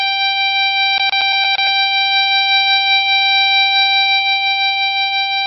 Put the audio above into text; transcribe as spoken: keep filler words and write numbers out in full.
(no speech)